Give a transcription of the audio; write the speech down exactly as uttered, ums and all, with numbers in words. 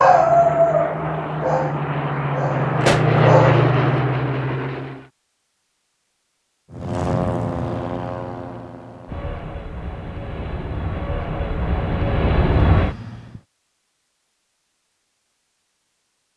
(no speech)